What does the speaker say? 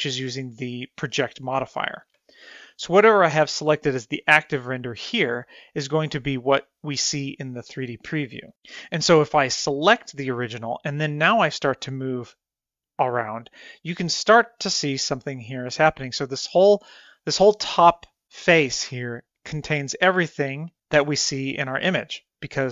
which is using the project modifier. So whatever I have selected as the active render here is going to be what we see in the 3D preview. And so if I select the original and then now I start to move around, you can start to see something here is happening. So this whole top face here contains everything that we see in our image, because